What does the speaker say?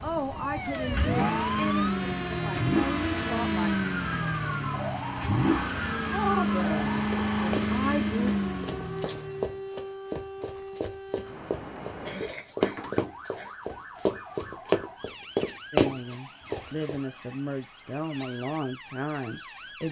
Oh, I could enjoy anything if I totally thought like oh, well, I do. Live in a submerged dome a long time.